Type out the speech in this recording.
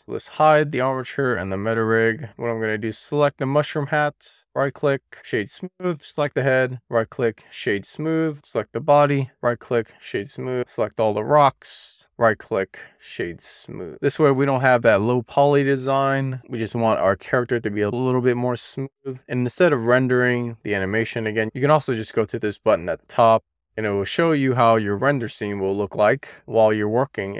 So let's hide the armature and the meta rig. What I'm going to do is select the mushroom hats, right click, shade smooth, select the head, right click, shade smooth, select the body, right click, shade smooth, select all the rocks, right click, shade smooth. This way we don't have that low poly design. We just want our character to be a little bit more smooth. And instead of rendering the animation again, you can also just go to this button at the top, and it will show you how your render scene will look like while you're working